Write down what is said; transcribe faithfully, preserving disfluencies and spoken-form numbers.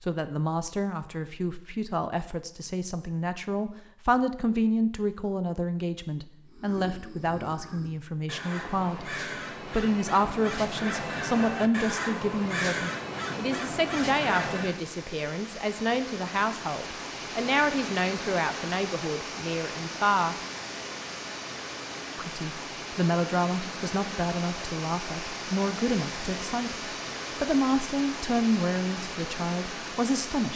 so that the master, after a few futile efforts to say something natural, found it convenient to recall another engagement, and left without asking the information required, but in his after-reflections somewhat unjustly giving the verdict. It is the second day after her disappearance, as known to the household, and now it is known throughout the neighbourhood, near and far. Pity. The melodrama was not bad enough to laugh at, nor good enough to excite. But the master, turning wearily to the child, was astonished